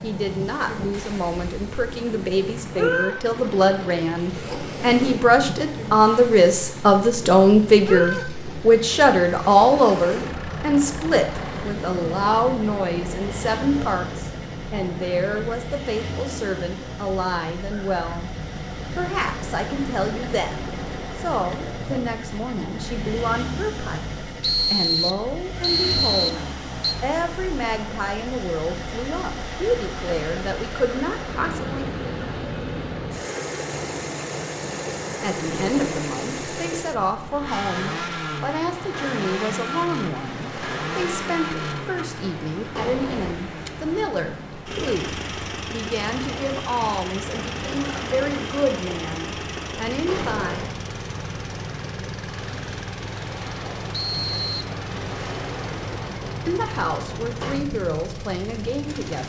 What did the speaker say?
He did not lose a moment in pricking the baby's finger till the blood ran, and he brushed it on the wrists of the stone figure, which shuddered all over and split with a loud noise in 7 parts, and there was the faithful servant alive and well. Perhaps I can tell you then. So the next morning she blew on her pipe, and lo and behold, every magpie in the world flew up. He declared that we could not possibly. At the end of the month, they set off for home, but as the journey was a long one, they spent the first evening at an inn. The miller, too, began to give alms and became a very good man, and in time, in the house were 3 girls playing a game together.